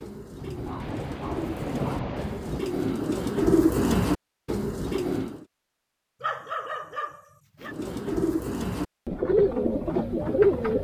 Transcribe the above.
(no speech)